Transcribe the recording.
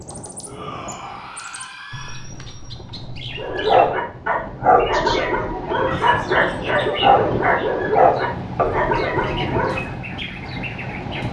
(no speech)